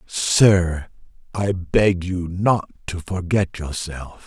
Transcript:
Sir, I beg you not to forget yourself.